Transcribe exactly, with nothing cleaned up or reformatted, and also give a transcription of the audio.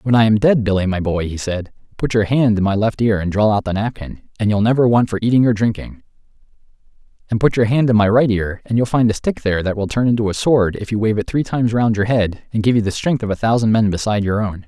"When I am dead, Billy, my boy," he said, "put your hand in my left ear and draw out the napkin, and you'll never want for eating or drinking. And put your hand in my right ear, and you'll find a stick there that will turn into a sword if you wave it three times round your head and give you the strength of a thousand men beside your own.